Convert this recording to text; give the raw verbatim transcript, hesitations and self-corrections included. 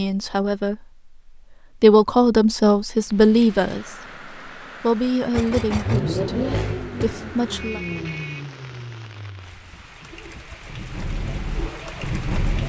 however, they will call themselves his believers, will be a living host with much love.